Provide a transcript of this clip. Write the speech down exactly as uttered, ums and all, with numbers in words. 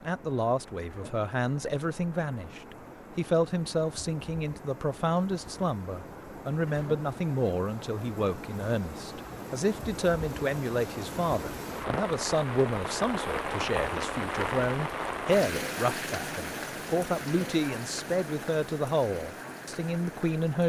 At the last wave of her hands, everything vanished. He felt himself sinking into the profoundest slumber, and remembered nothing more until he woke in earnest. As if determined to emulate his father, and have a son-woman of some sort to share his future throne, Harelet rushed at him, caught up Lootie and sped with her to the hole, casting in the Queen and her